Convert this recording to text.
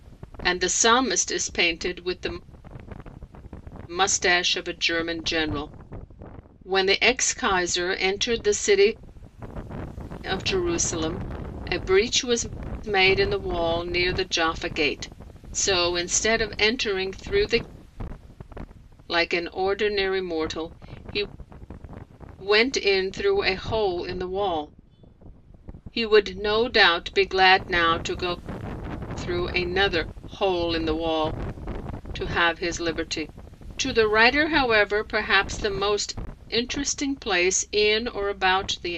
And the Psalmist is painted with the mustache of a German general. When the ex Kaiser entered the city of Jerusalem, a breach was made in the wall near the Jaffa Gate. So instead of entering through the like an ordinary mortal, he went in through a hole in the wall. He would no doubt be glad now to go through another hole in the wall to have his liberty. To the writer, however, perhaps the most interesting place in or about the